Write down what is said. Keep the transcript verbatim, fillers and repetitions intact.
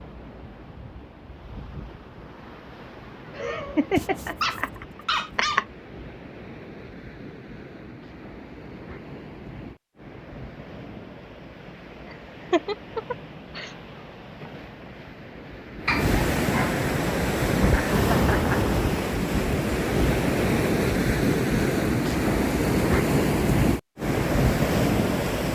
(no speech)